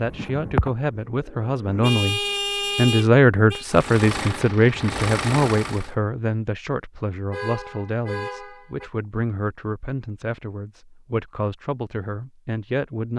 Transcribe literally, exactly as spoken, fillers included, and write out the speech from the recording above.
that she ought to cohabit with her husband only, and desired her to suffer these considerations to have more weight with her than the short pleasure of lustful dalliance, which would bring her to repentance afterwards, would cause trouble to her, and yet would